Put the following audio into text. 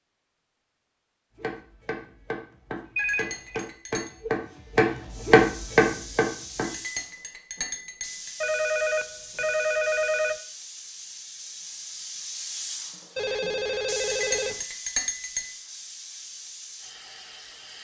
(no speech)